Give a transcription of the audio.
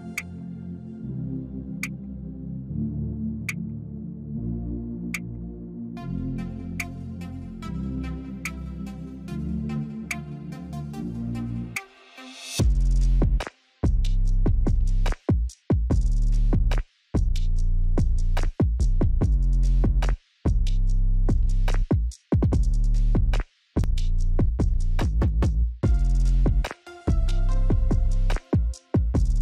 (no speech)